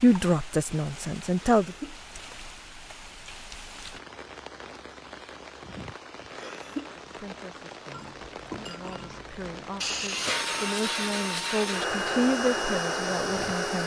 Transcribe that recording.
You drop this nonsense and tell them. Officers, the Nation Land and soldiers continued their prayers without looking at him.